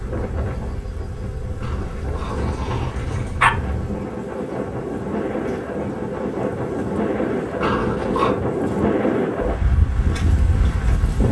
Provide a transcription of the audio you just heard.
(no speech)